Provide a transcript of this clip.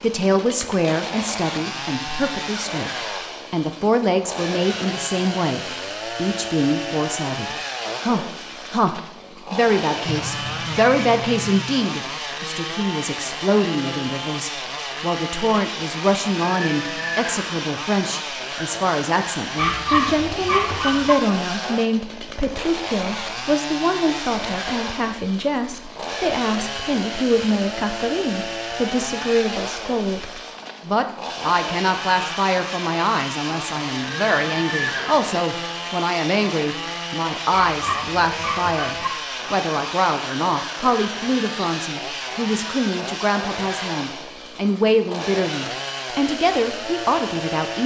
The tail was square and stubby and perfectly straight, and the 4 legs were made in the same way, each being 4-sided. Very bad case. Very bad case indeed. Mr. King was exploding at intervals, while the torrent was rushing on in execrable French, as far as accent went. A gentleman from Verona named Petruchio was the one who thought her, and half in jest, they asked him if he would marry Catherine, the disagreeable scold. But I cannot flash fire from my eyes unless I am very angry. Also, when I am angry, my eyes flash fire, whether I growl or not. Polly flew to Phronsie, who was clinging to Grandpapa's hand and wailing bitterly. And together we ought to get it out